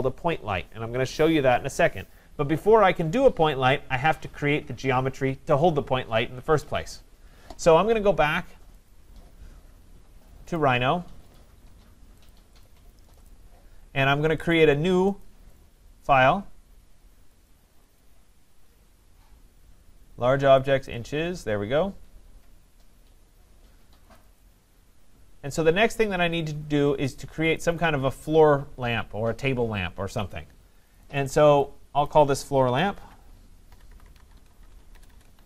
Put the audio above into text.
a point light, and I'm going to show you that in a second. But before I can do a point light, I have to create the geometry to hold the point light in the first place. So I'm going to go back to Rhino, and I'm going to create a new file. Large objects, inches, there we go. And so the next thing that I need to do is to create some kind of a floor lamp or a table lamp or something. And so I'll call this floor lamp.